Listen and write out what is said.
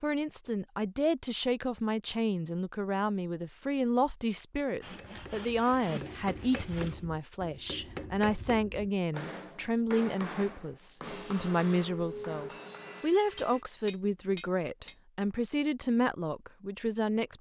For an instant, I dared to shake off my chains and look around me with a free and lofty spirit, but the iron had eaten into my flesh, and I sank again, trembling and hopeless, into my miserable self. We left Oxford with regret, and proceeded to Matlock, which was our next